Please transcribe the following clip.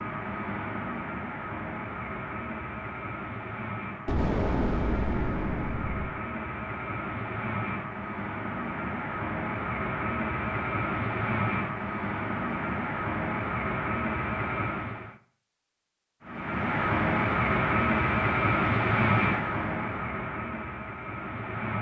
(no speech)